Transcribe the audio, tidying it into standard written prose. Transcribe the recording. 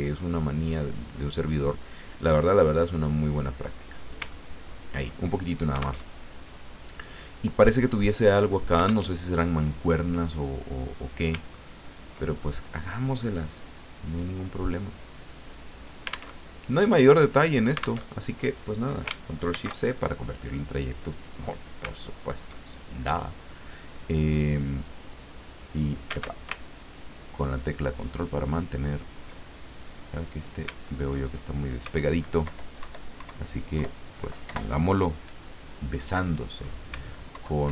es una manía de un servidor, la verdad es una muy buena práctica. Ahí, un poquitito nada más. Y parece que tuviese algo acá, no sé si serán mancuernas o qué, pero pues hagámoselas, no hay ningún problema. No hay mayor detalle en esto, así que pues nada, Control Shift C para convertirlo en trayecto, por supuesto, nada. Y con la tecla Control para mantener. Saben que veo yo que está muy despegadito, así que pues pongámoslo besándose con